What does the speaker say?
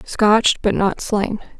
Scotched but not slain.